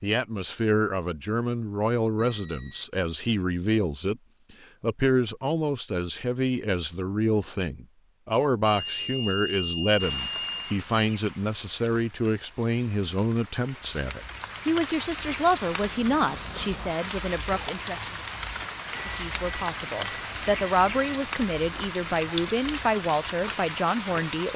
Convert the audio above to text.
The atmosphere of a German royal residence, as he reveals it, appears almost as heavy as the real thing. Auerbach's humor is leaden. He finds it necessary to explain his own attempts at it. "He was your sister's lover, was he not?" she said, with an abrupt interest were possible. That the robbery was committed either by Reuben, by Walter, by John Hornby,